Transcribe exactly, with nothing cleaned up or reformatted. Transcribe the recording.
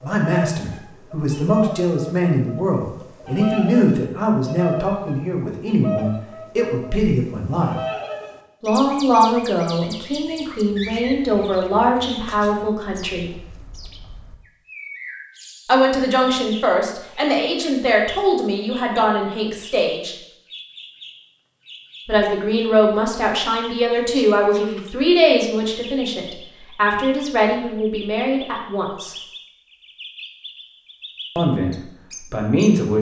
My master, who was the most jealous man in the world, and if he knew that I was now talking here with anyone, it were pity of my life. Long, long ago, a king and queen reigned over a large and powerful country. I went to the junction first, and the agent there told me you had gone in Hank's stage. But as the green robe must outshine the other two, I will give you three days in which to finish it. After it is ready, we will be married at once. Convent, by means of which